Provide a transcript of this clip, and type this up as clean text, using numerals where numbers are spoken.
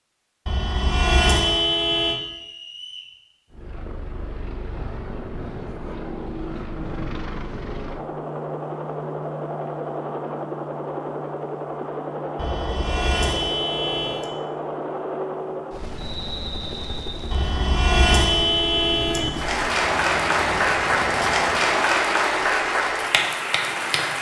(no speech)